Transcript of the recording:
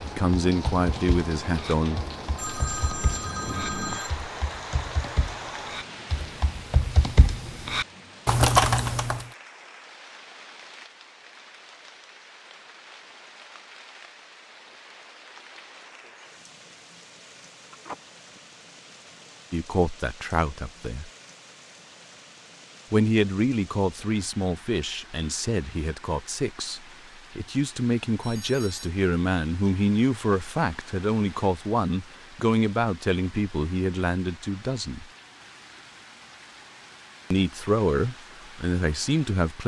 Comes in quietly with his hat on. You caught that trout up there. When he had really caught 3 small fish and said he had caught 6, it used to make him quite jealous to hear a man whom he knew for a fact had only caught 1 going about telling people he had landed 2 dozen. Neat thrower, and that I seem to have